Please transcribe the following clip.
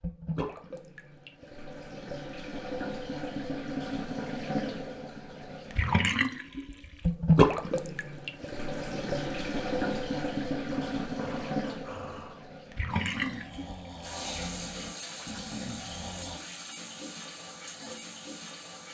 (no speech)